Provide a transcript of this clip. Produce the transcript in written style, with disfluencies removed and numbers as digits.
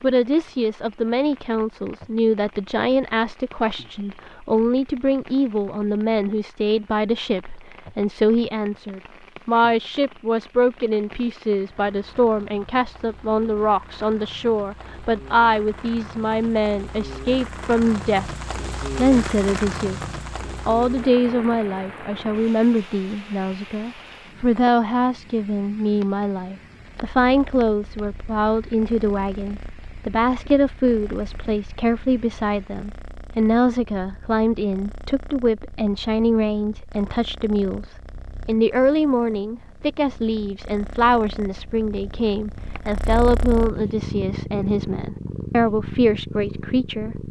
But Odysseus of the many counsels knew that the giant asked a question only to bring evil on the men who stayed by the ship, and so he answered, "My ship was broken in pieces by the storm and cast up on the rocks on the shore, but I with these my men escaped from death." Then said Odysseus, "All the days of my life I shall remember thee, Nausicaa, for thou hast given me my life." The fine clothes were piled into the wagon. The basket of food was placed carefully beside them, and Nausicaa climbed in, took the whip and shining reins, and touched the mules. In the early morning, thick as leaves and flowers in the spring they came, and fell upon Odysseus and his men. A terrible fierce great creature,